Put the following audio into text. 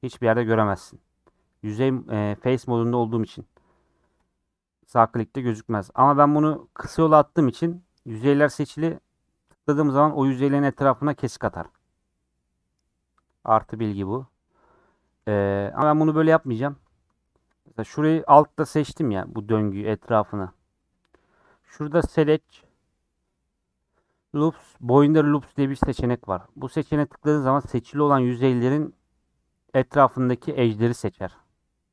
hiçbir yerde göremezsin. Yüzey face modunda olduğum için sağ klikte gözükmez. Ama ben bunu kısa yola attığım için yüzeyler seçili, tıkladığım zaman o yüzeylerin etrafına kesik atar. Artı bilgi bu. Ama ben bunu böyle yapmayacağım. Mesela şurayı altta seçtim ya, bu döngüyü etrafını. Şurada select loops, boundary loops diye bir seçenek var. Bu seçeneğe tıkladığın zaman seçili olan yüzeylerin etrafındaki edge'leri seçer.